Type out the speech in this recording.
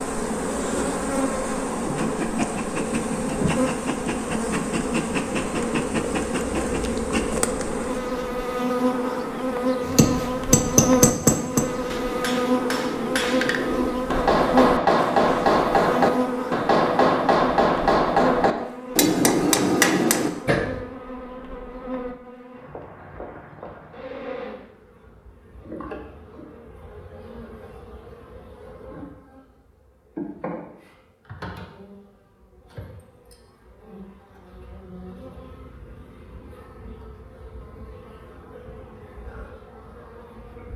(no speech)